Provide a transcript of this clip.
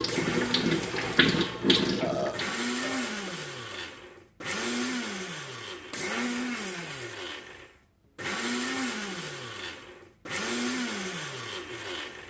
(no speech)